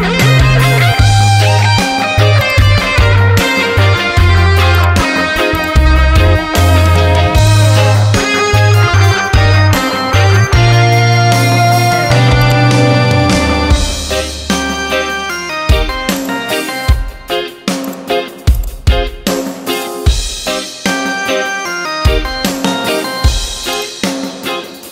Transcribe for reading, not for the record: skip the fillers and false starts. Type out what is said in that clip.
(no speech)